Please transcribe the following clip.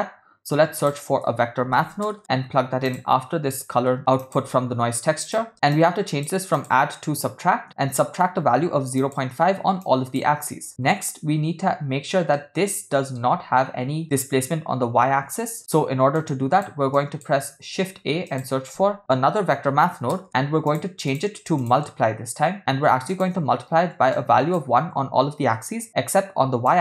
So let's search for a vector math node and plug that in after this color output from the noise texture. And we have to change this from add to subtract and subtract a value of 0.5 on all of the axes. Next, we need to make sure that this does not have any displacement on the y-axis. So in order to do that, we're going to press Shift A and search for another vector math node, and we're going to change it to multiply this time. And we're actually going to multiply it by a value of 1 on all of the axes except on the y-axis.